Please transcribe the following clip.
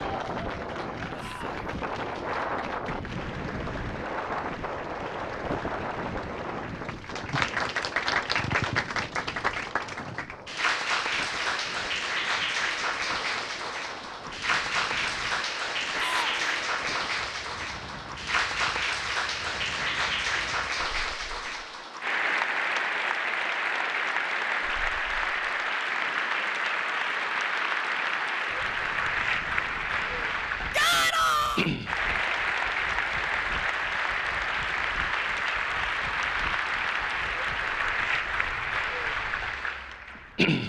(no speech)